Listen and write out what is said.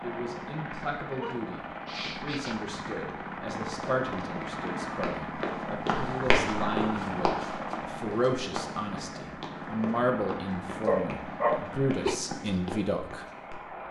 It was implacable duty. The Greeks understood, as the Spartans understood Sparta, a pitiless lying in wait, ferocious honesty, a marble in forma, Brutus in vidoc.